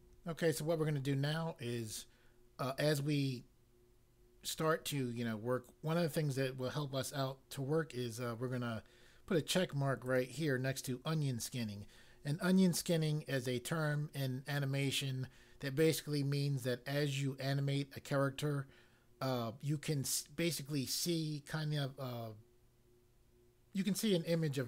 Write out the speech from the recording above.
Okay, so what we're going to do now is as we start to, work, one of the things that will help us out to work is we're going to put a check mark right here next to onion skinning. And onion skinning is a term in animation that basically means that as you animate a character, you can basically see you can see an image of